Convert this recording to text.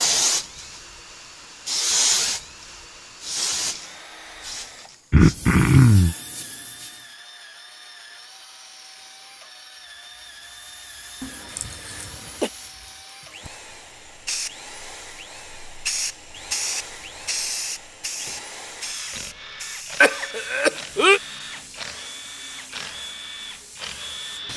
(no speech)